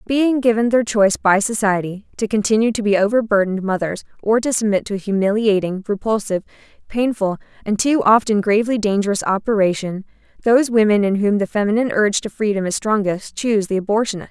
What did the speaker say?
Being given their choice by society to continue to be overburdened mothers or to submit to a humiliating, repulsive, painful, and too often gravely dangerous operation, those women in whom the feminine urge to freedom is strongest choose the abortionist.